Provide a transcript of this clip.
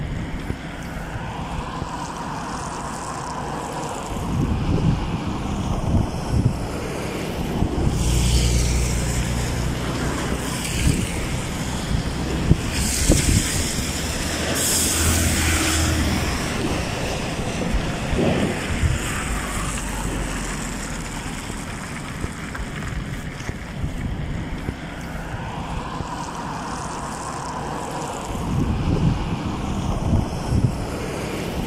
(no speech)